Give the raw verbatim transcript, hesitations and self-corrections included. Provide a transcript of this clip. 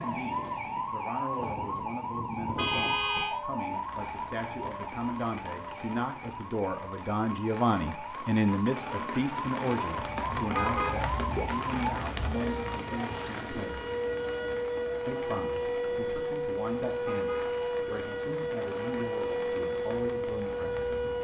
Indeed, Savonarola was one of those men of stone, coming, like the statue of the Commandante, to knock at the door of the Don Giovanni, and in the midst of feast and orgy, to announce that, even now, love is beginning to play. I promise, he took him to Weinbeck Canyon, where he soon added new rules to his always brilliant practice.